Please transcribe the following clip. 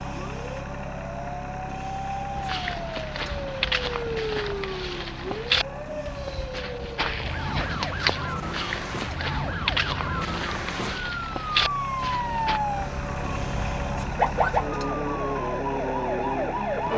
(no speech)